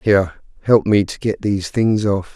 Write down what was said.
Here, help me to get these things off.